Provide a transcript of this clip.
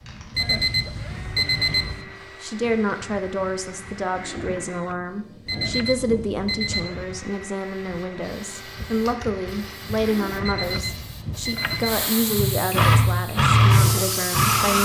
She dared not try the doors lest the dog should raise an alarm. She visited the empty chambers and examined their windows, and luckily, lighting on her mother's, she got easily out of its lattice and onto the ground by